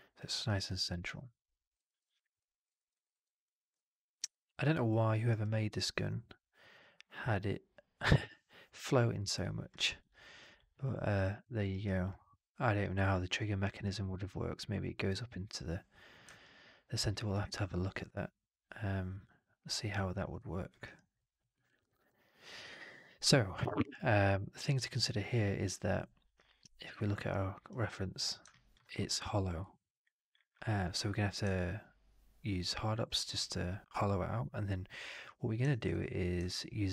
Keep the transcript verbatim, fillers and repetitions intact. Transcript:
So it's nice and central. I don't know why whoever made this gun had it floating so much, but uh, there you go. I don't know how the trigger mechanism would have worked. Maybe it goes up into the the center. We'll have to have a look at that. Um, see how that would work. So um, the thing to consider here is that if we look at our reference, it's hollow. Uh, so we're going to have to use hard ups just to hollow it out, and then what we're going to do is use